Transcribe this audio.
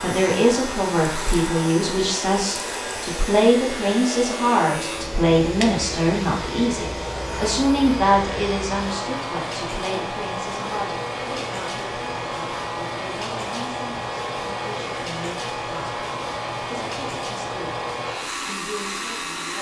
But there is a proverb people use which says, to play the prince is hard, to play the minister not easy. Assuming that it is understood that to play the prince is hard.